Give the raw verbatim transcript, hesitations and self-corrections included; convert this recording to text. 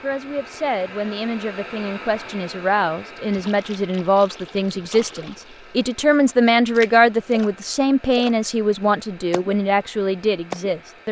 For as we have said, when the image of the thing in question is aroused, inasmuch as it involves the thing's existence, it determines the man to regard the thing with the same pain as he was wont to do when it actually did exist.